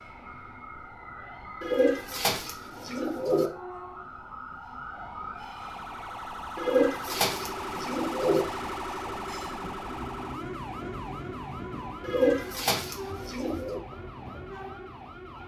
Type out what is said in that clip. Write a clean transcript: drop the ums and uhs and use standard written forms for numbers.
(no speech)